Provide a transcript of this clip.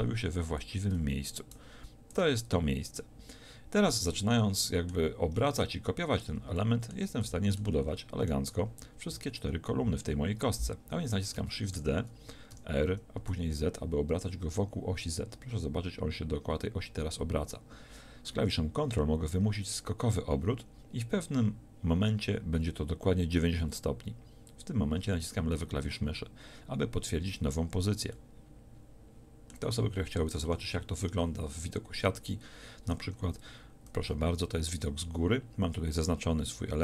pojawił się we właściwym miejscu. To jest to miejsce. Teraz zaczynając jakby obracać i kopiować ten element, jestem w stanie zbudować elegancko wszystkie 4 kolumny w tej mojej kostce. A więc naciskam Shift D, R, a później Z, aby obracać go wokół osi Z. Proszę zobaczyć, on się dookoła tej osi teraz obraca. Z klawiszem Ctrl mogę wymusić skokowy obrót i w pewnym momencie będzie to dokładnie 90 stopni. W tym momencie naciskam lewy klawisz myszy, aby potwierdzić nową pozycję. Te osoby, które chciałyby to zobaczyć, jak to wygląda w widoku siatki, na przykład, proszę bardzo, to jest widok z góry. Mam tutaj zaznaczony swój element.